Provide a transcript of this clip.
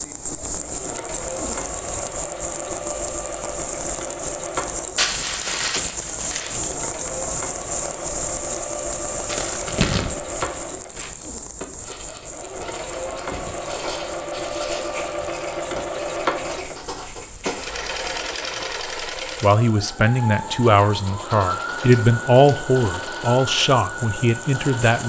While he was spending that 2 hours in the car, it had been all horror, all shock when he had entered that